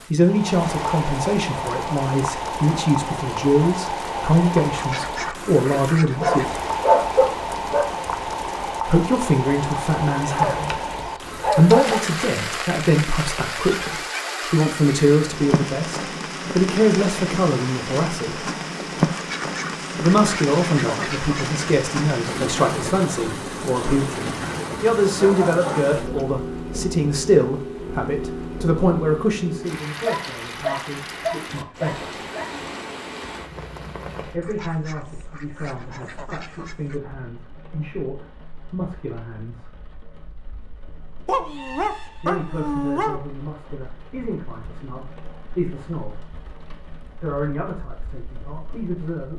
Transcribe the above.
His only chance of compensation for it lies in its use before juries, congregations, or large audiences. Poke your finger into a fat man's hand, and though it makes a dent, that dent puffs back quickly. He wants the materials to be of the best, but he cares less for colour than the thoracic. The muscular often laugh at the people who scarcely know that they strike his fancy or appeal to him. The others soon develop GERT, or the sitting still habit, to the point where a cushioned seat in the first day of the party looks much better. Every hand artist will be found to have fat fingered hands, in short, muscular hands. The only person therefore who muscular is inclined to snub is the snob. There are only other types taking part. These observers